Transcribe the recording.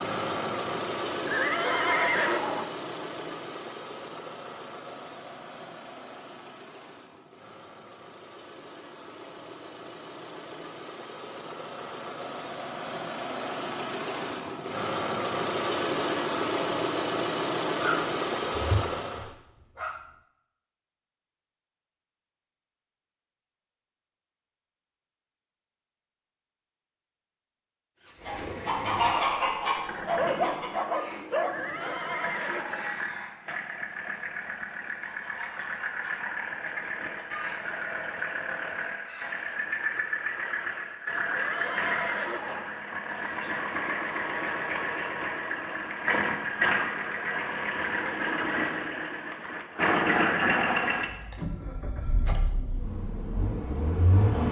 (no speech)